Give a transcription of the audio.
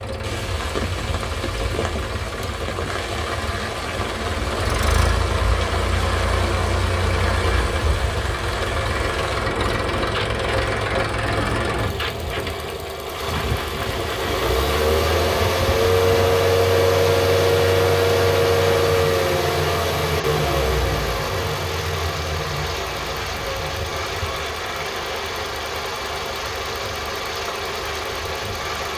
(no speech)